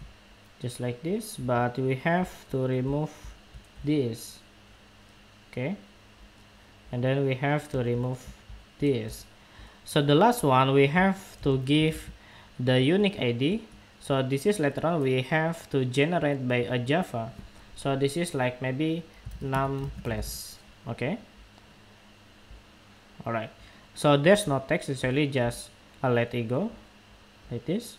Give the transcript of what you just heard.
just like this, but we have to remove this. Okay, and then we have to remove this. So the last one, we have to give the unique ID. So this is later on we have to generate by a Java. So this is like maybe num place. Okay, all right, so there's no text, it's really just a let it go like this.